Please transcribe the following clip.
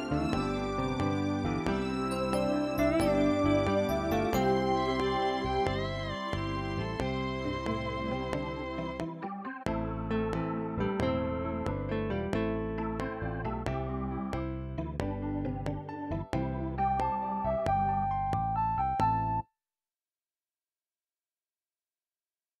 (no speech)